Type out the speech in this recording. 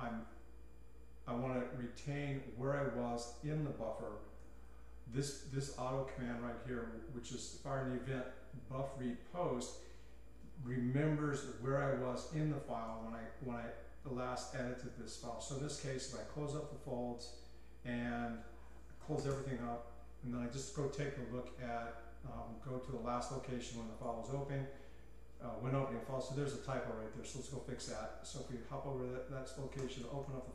I want to retain where I was in the buffer. This auto command right here, which is fire in the event buff read post, remembers where I was in the file when I last edited this file. So in this case, if I close up the folds and close everything up, and then I just go take a look at, go to the last location when the file was open, when opening a file. So there's a typo right there, so let's go fix that. So if we hop over that location, open up the